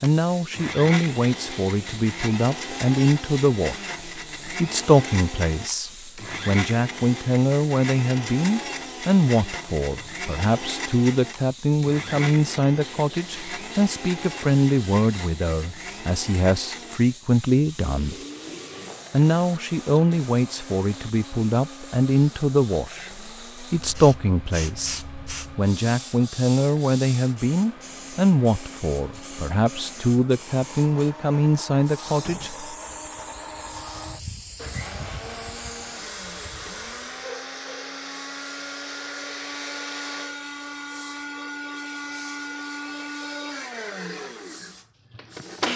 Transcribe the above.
and now she only waits for it to be pulled up and into the wash, its stopping place, when Jack will tell her where they have been and what for. Perhaps, too, the captain will come inside the cottage and speak a friendly word with her, as he has frequently done. And now she only waits for it to be pulled up and into the wash, its stocking place, when Jack will tell her where they have been and what for. Perhaps, too, the captain will come inside the cottage